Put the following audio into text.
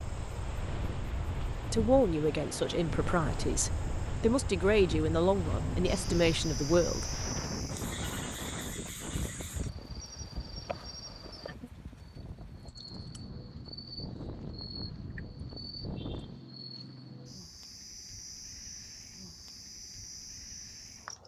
To warn you against such improprieties. They must degrade you in the long run, in the estimation of the world.